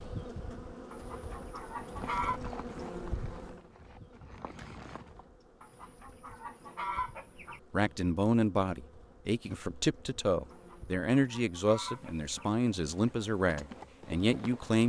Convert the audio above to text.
Racked in bone and body, aching from tip to toe, their energy exhausted and their spines as limp as a rag, and yet you claim